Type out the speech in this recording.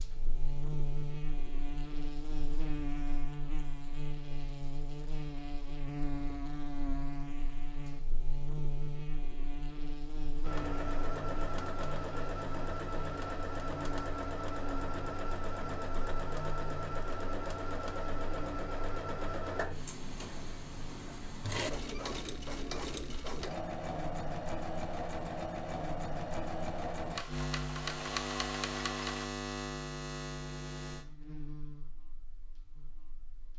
(no speech)